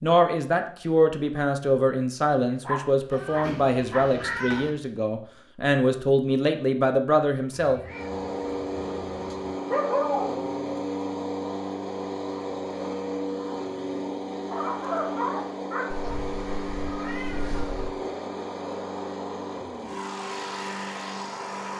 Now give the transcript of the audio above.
Nor is that cure to be passed over in silence, which was performed by his relics 3 years ago, and was told me lately by the brother himself.